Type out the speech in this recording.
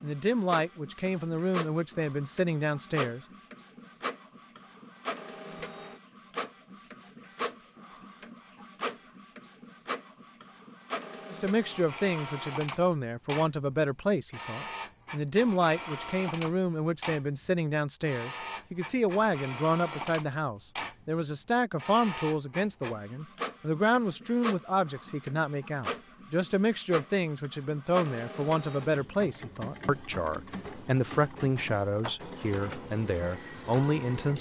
in the dim light which came from the room in which they had been sitting downstairs. Just a mixture of things which had been thrown there for want of a better place, he thought. In the dim light which came from the room in which they had been sitting downstairs, he could see a wagon drawn up beside the house. There was a stack of farm tools against the wagon, and the ground was strewn with objects he could not make out. Just a mixture of things which had been thrown there for want of a better place, he thought. Char, and the freckling shadows here and there only intensified.